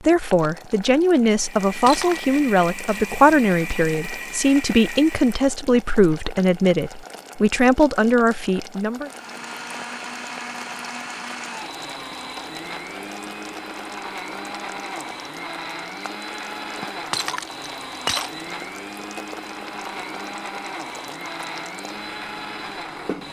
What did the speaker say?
Therefore, the genuineness of a fossil human relic of the Quaternary period seemed to be incontestably proved and admitted. We trampled under our feet